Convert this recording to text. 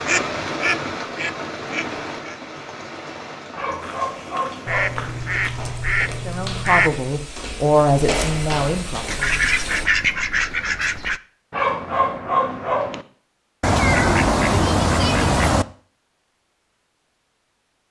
Probable, or as it's now improbable.